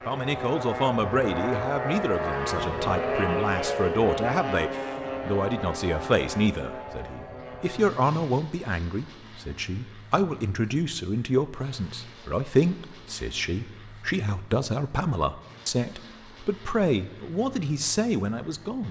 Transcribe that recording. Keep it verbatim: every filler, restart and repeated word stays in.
Farmer Nichols or Farmer Brady have neither of them such a tight prim lass for a daughter, have they? Though I did not see her face, neither, said he. If your honour won't be angry, said she, I will introduce her into your presence, for I think, says she, she outdoes our Pamela. Said, but pray, what did he say when I was gone?